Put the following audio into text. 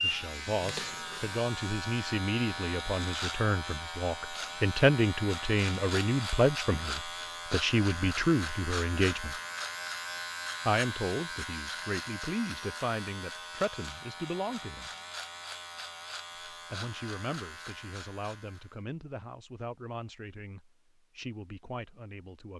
Michel Voss had gone to his niece immediately upon his return from his walk, intending to obtain a renewed pledge from her that she would be true to her engagement. I am told that he is greatly pleased at finding that Tretton is to belong to him. And when she remembers that she has allowed them to come into the house without remonstrating, she will be quite unable to